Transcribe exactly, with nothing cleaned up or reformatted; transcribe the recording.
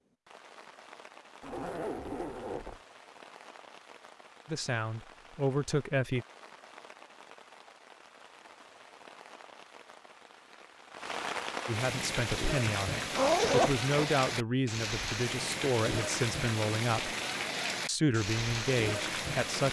The sound overtook Effie. We hadn't spent a penny on it, which was no doubt the reason of the prodigious score it had since been rolling up. Suitor being engaged at such